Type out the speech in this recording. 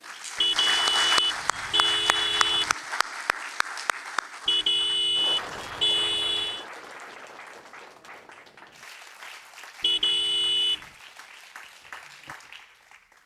(no speech)